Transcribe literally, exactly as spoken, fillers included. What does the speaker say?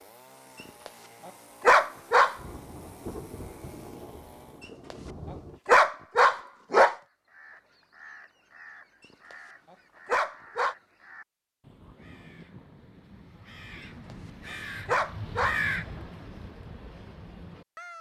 (no speech)